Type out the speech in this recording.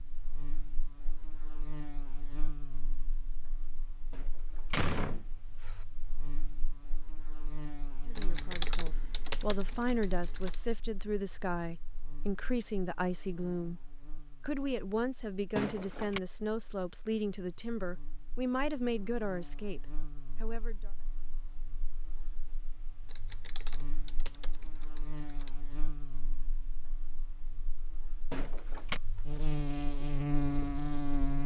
While the finer dust was sifted through the sky, increasing the icy gloom. Could we at once have begun to descend the snow slopes leading to the timber, we might have made good our escape. However,